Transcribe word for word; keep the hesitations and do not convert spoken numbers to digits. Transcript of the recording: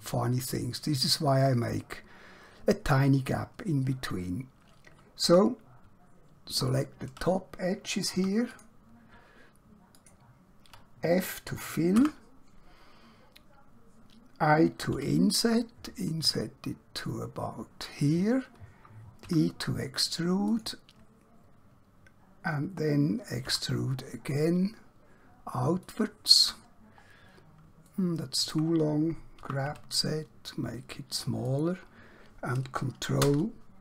funny things. This is why I make a tiny gap in between. So select the top edges here, F to fill, I to inset, inset it to about here, E to extrude, and then extrude again outwards. Mm, that's too long. Grab Z, make it smaller, and Control